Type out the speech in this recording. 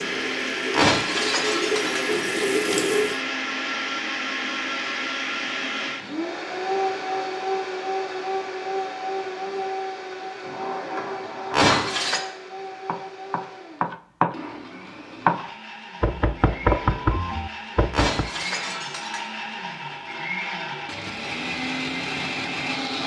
(no speech)